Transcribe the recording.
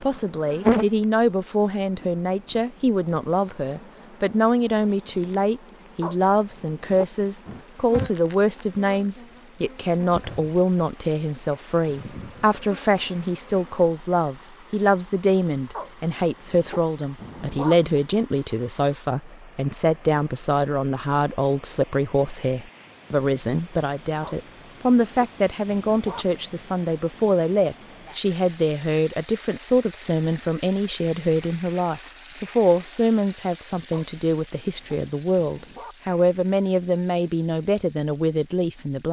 Possibly, did he know beforehand her nature, he would not love her, but knowing it only too late, he loves and curses, calls her the worst of names, yet cannot or will not tear himself free. After a fashion he still calls love. He loves the demon, and hates her thraldom. But he led her gently to the sofa, and sat down beside her on the hard old slippery horsehair. Arisen, but I doubt it, from the fact that having gone to church the Sunday before they left, she had there heard a different sort of sermon from any she had heard in her life. Before, sermons have something to do with the history of the world. However, many of them may be no better than a withered leaf in the